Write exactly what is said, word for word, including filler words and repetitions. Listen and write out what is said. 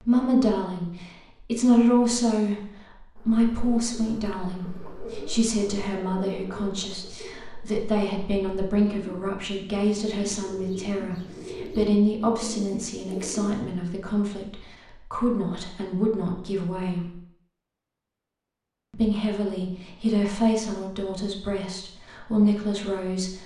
Mama, darling, it's not at all so. My poor sweet darling, she said to her mother, who, conscious that they had been on the brink of a rupture, gazed at her son with terror, but in the obstinacy and excitement of the conflict could not and would not give way. Weeping heavily, hid her face on her daughter's breast, while Nicholas rose,